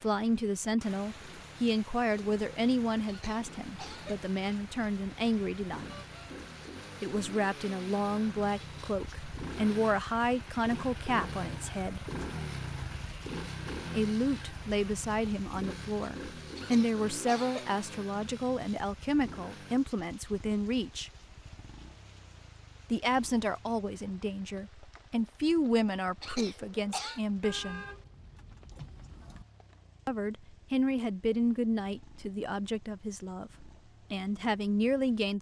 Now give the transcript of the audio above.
Flying to the sentinel, he inquired whether anyone had passed him, but the man returned an angry denial. It was wrapped in a long black cloak and wore a high conical cap on its head. A lute lay beside him on the floor, and there were several astrological and alchemical implements within reach. The absent are always in danger, and few women are proof against ambition. Henry had bidden good night to the object of his love, and having nearly gained